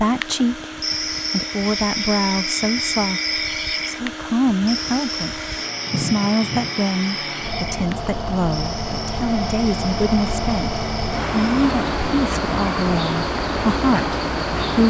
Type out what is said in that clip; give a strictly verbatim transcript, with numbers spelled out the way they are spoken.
that cheek and o'er that brow so soft, so calm yet eloquent, the smiles that win, the tints that glow, that tell of days in goodness spent, and know that peace would all below, a heart whose